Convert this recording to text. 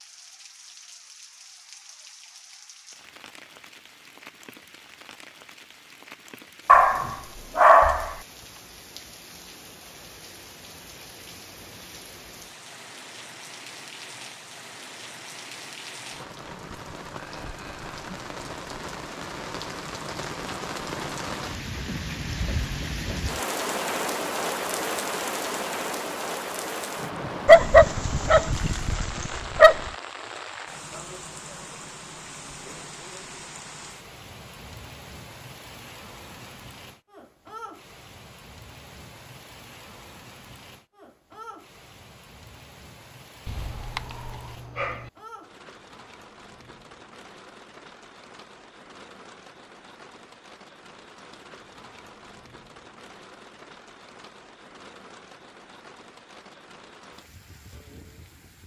(no speech)